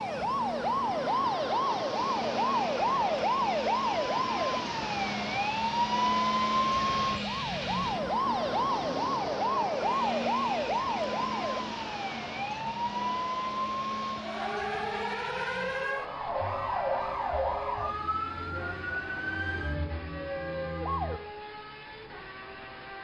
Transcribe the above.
(no speech)